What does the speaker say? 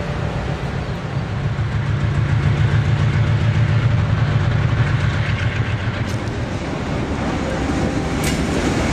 (no speech)